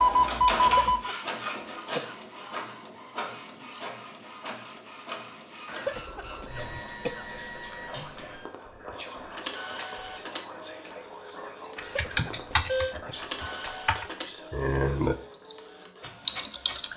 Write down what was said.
And